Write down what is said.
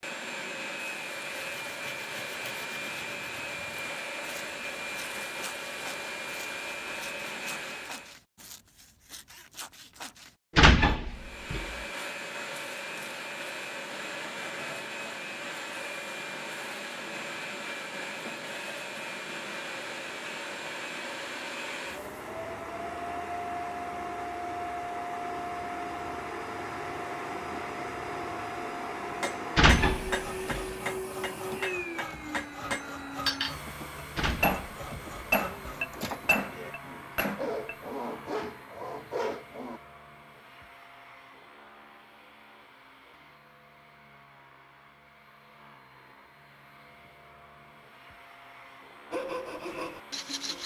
(no speech)